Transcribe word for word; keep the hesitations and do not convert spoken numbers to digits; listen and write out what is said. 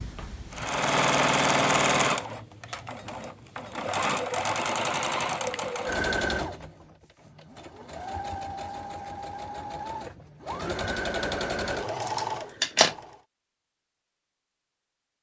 (no speech)